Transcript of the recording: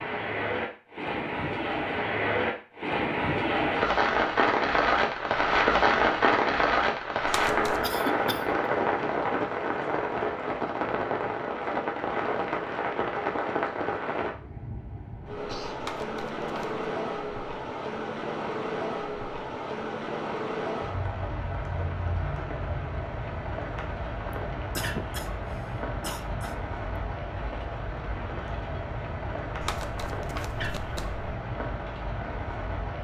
(no speech)